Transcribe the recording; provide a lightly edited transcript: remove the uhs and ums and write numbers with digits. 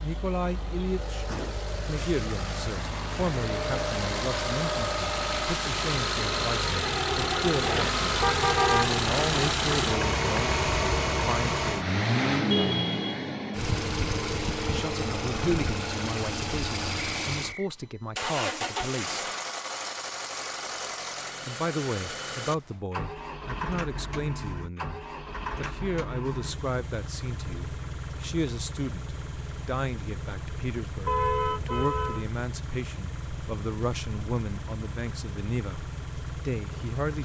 Nikolai Ilyich Megiryev's formerly captain of Russian infantry, took the shameful license, but still active, and in all nature there was life and fine trade to be had. I shot a couple of hooligans on my way to business and was forced to give my card to the police. And by the way, about the boy, I could not explain to you in there, but here I will describe that scene to you. She is a student, dying to get back to Petersburg, to work for the emancipation of the Russian woman on the banks of the Neva. Day he hardly